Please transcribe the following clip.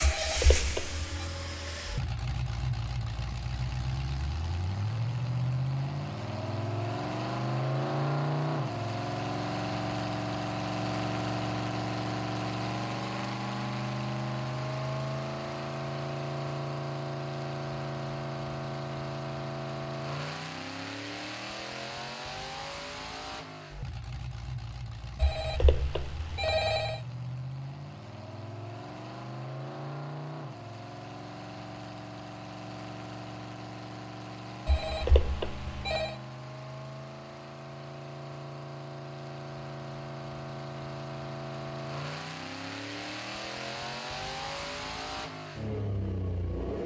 (no speech)